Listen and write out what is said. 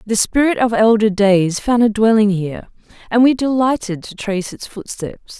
The spirit of elder days found a dwelling here, and we're delighted to trace its footsteps.